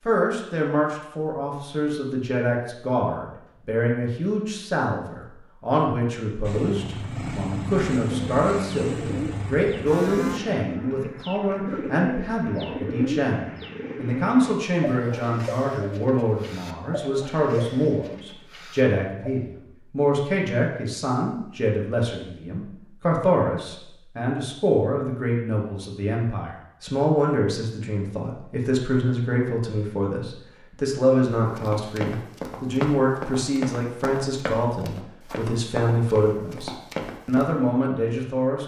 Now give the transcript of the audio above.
First, there marched 4 officers of the Jedak's guard, bearing a huge salver, on which reposed, on a cushion of scarlet silk, a great golden chain with a collar and padlock at each end. In the council chamber of John Carter, warlord of Mars, was Tardos Mors, Jedak of Helium, Mors Kajak, his son, Jed of Lesser Helium, Carthoris, and a score of the great nobles of the empire. Small wonder, says the dream thought, if this person is grateful to me for this. This love is not cost-free. The dream work proceeds like Francis Galton with his family photographs. Another moment, Dejathoros